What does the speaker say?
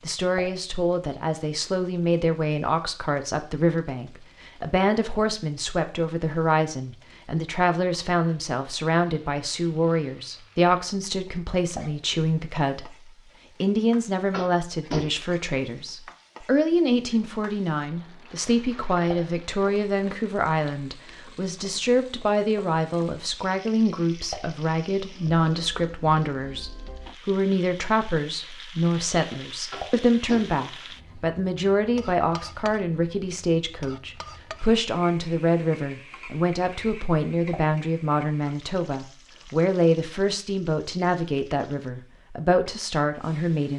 The story is told that as they slowly made their way in ox carts up the riverbank, a band of horsemen swept over the horizon, and the travelers found themselves surrounded by Sioux warriors. The oxen stood complacently chewing the cud. Indians never molested British fur traders. Early in 1849, the sleepy quiet of Victoria, Vancouver Island was disturbed by the arrival of straggling groups of ragged, nondescript wanderers, who were neither trappers nor settlers. Some of them turned back, but the majority by ox cart and rickety stagecoach pushed on to the Red River and went up to a point near the boundary of modern Manitoba, where lay the first steamboat to navigate that river, about to start on her maiden